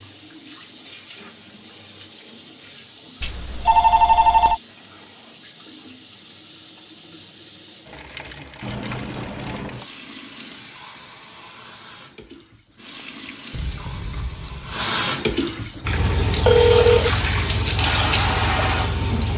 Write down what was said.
(no speech)